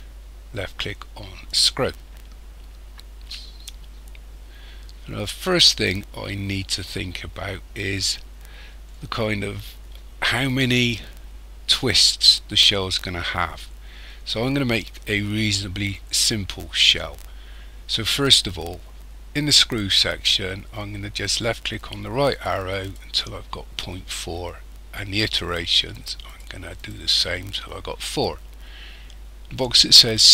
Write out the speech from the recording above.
left click on screw. Now, the first thing I need to think about is the kind of how many twists the shell is going to have. So I'm going to make a reasonably simple shell. So first of all, in the screw section, I'm going to just left click on the right arrow until I've got 0.4, and the iterations I'm going to do the same till I've got 4. The box that says